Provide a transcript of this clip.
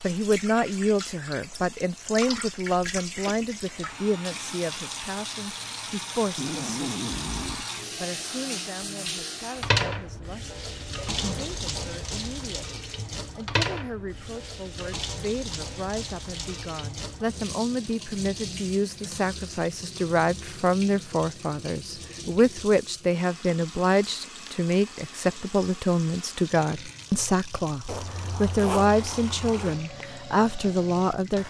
But he would not yield to her, but inflamed with love and blinded with the vehemency of his passion, he forced her to sleep. But as soon as Amnon had satisfied his lust, he hated her immediately, and giving her reproachful words, bade her rise up and be gone. Let them only be permitted to use the sacrifices derived from their forefathers, with which they have been obliged to make acceptable atonements to God, in sackcloth, with their wives and children, after the law of their